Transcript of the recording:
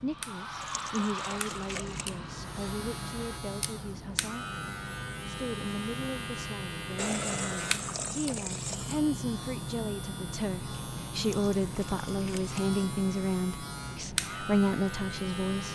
Nicholas, in his old lady's dress, overlooked Lord Belvedere Hussar, stood in the middle of the sleigh, waiting for her. "Here, Arthur, hand some fruit jelly to the Turk," she ordered the butler who was handing things around. "Rang out Natasha's voice.